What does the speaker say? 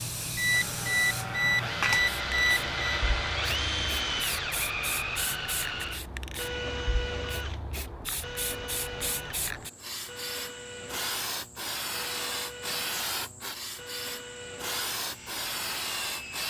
(no speech)